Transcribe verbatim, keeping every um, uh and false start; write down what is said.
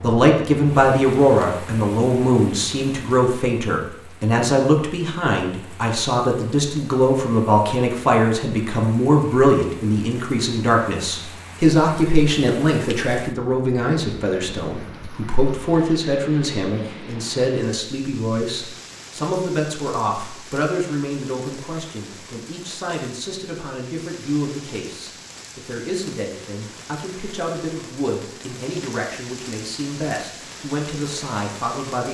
The light given by the aurora and the low moon seemed to grow fainter, and as I looked behind, I saw that the distant glow from the volcanic fires had become more brilliant in the increasing darkness. His occupation at length attracted the roving eyes of Featherstone, who poked forth his head from his hammock and said in a sleepy voice, "Some of the bets were off, but others remained an open question, and each side insisted upon a different view of the case. If there isn't anything, I can pitch out a bit of wood in any direction which may seem best." He went to the side, followed by the